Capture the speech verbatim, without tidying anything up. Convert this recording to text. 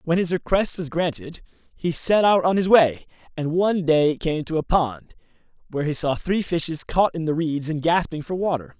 When his request was granted, he set out on his way, and one day came to a pond, where he saw three fishes caught in the reeds and gasping for water.